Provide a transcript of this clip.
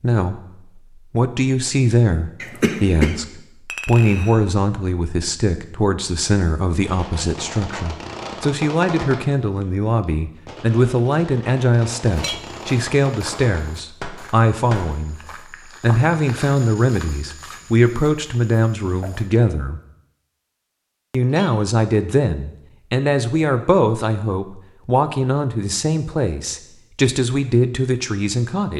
Now, what do you see there? He asked, pointing horizontally with his stick towards the center of the opposite structure. So she lighted her candle in the lobby, and with a light and agile step, she scaled the stairs, I following. And having found the remedies, we approached Madame's room together. You now as I did then, and as we are both, I hope, walking on to the same place, just as we did to the trees and cottage.